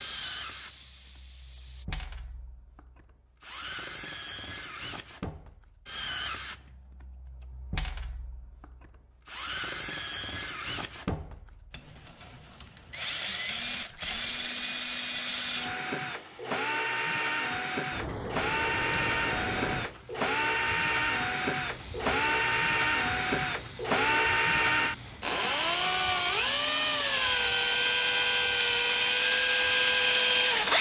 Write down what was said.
(no speech)